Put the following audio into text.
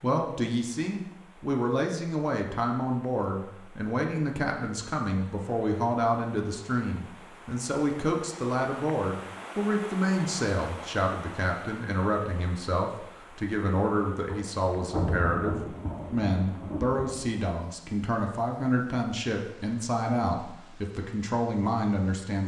Well, do ye see? We were lazing away time on board, and waiting the captain's coming before we hauled out into the stream, and so we coaxed the lad aboard. "We'll reef the mainsail," shouted the captain, interrupting himself to give an order that he saw was imperative. Men, Burroughs sea dogs, can turn a 500-ton ship inside out if the controlling mind understands